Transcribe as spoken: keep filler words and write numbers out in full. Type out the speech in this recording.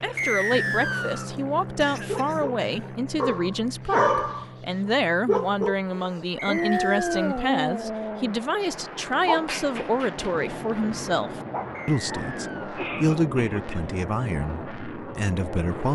After a late breakfast, he walked out far away into the Regent's Park, and there, wandering among the uninteresting paths, he devised triumphs of oratory for himself. Middle states yield a greater plenty of iron, and of better quality.